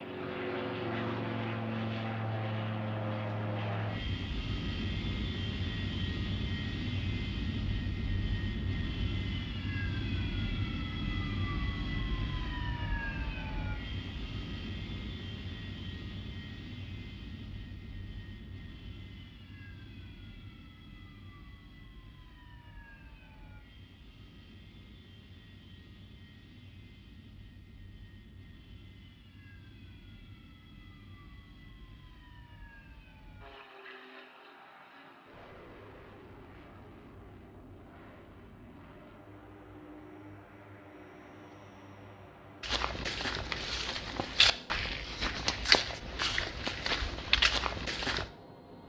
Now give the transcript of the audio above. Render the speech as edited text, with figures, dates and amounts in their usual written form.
(no speech)